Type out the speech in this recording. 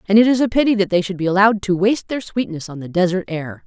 and it is a pity that they should be allowed to waste their sweetness on the desert air.